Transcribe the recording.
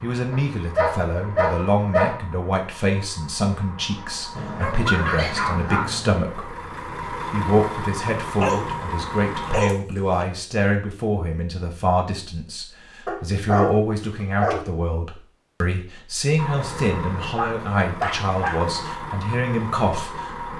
He was a meagre little fellow, with a long neck and a white face and sunken cheeks, a pigeon breast and a big stomach. He walked with his head forward and his great pale blue eyes staring before him into the far distance, as if he were always looking out of the world. Seeing how thin and hollow-eyed the child was, and hearing him cough,